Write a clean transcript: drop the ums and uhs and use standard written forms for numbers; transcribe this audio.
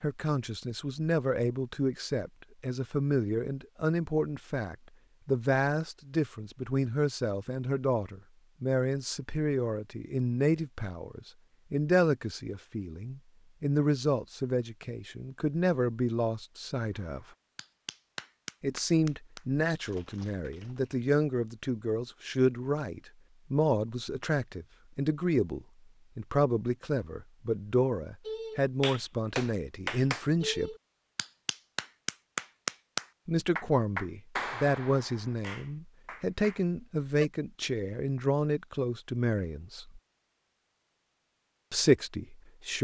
her consciousness was never able to accept as a familiar and unimportant fact the vast difference between herself and her daughter, Marian's superiority in native powers, in delicacy of feeling, in the results of education, could never be lost sight of. It seemed natural to Marian that the younger of the two girls should write. Maud was attractive and agreeable and probably clever, but Dora had more spontaneity in friendship. Mr. Quarmby, that was his name, had taken a vacant chair and drawn it close to Marian's. 60,